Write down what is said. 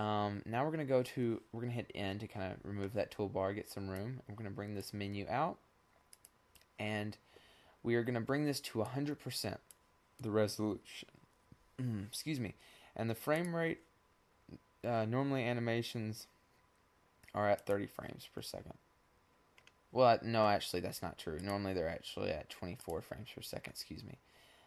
Now we're going to hit N to kind of remove that toolbar, get some room. We're going to bring this menu out, and we are going to bring this to 100%, the resolution. Excuse me. And the frame rate, normally animations are at 30 frames per second. Well, no, actually, that's not true. Normally, they're actually at 24 frames per second, excuse me.